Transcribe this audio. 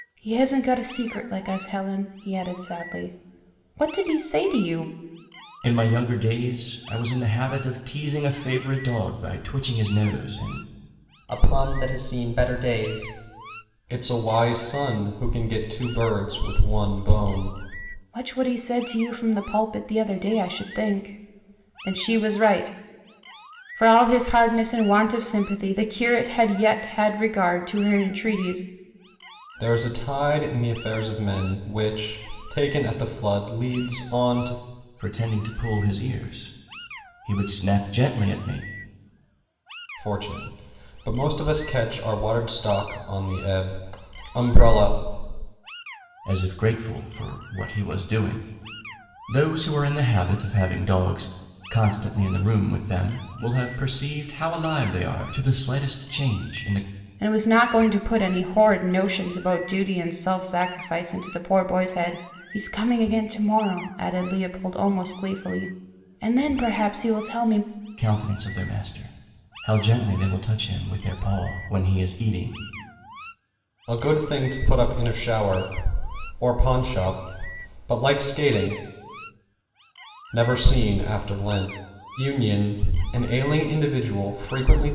He hasn't got a secret like us, Helen, he added sadly. What did he say to you? In my younger days, I was in the habit of teasing a favorite dog by twitching his nose and... A plum that has seen better days. It's a wise son who can get 2 birds with 1 bone. Much what he said to you from the pulpit the other day, I should think. And she was right. For all his hardness and want of sympathy, the curate had yet had regard to her entreaties. There is a tide in the affairs of men which, taken at the flood, leads on to... Pretending to pull his ears, he would snap gently at me. Fortune. But most of us catch our watered stock on the ebb. Umbrella. As if grateful for what he was doing. Those who are in the habit of having dogs constantly in the room with them will have perceived how alive they are to the slightest change in the... And was not going to put any horrid notions about duty and self-sacrifice into the poor boy's head. He's coming again tomorrow, added Leopold almost gleefully. And then perhaps he will tell me... Countenance of their master. How gently they will touch him with their paw when he is eating. A good thing to put up in a shower, or pawn shop, but like skating, never seen after Lent. Union, an ailing individual frequently